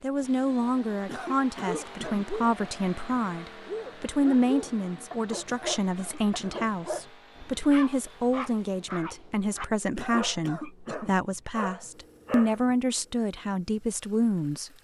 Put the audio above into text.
There was no longer a contest between poverty and pride, between the maintenance or destruction of his ancient house, between his old engagement and his present passion. That was past. He never understood how deepest wounds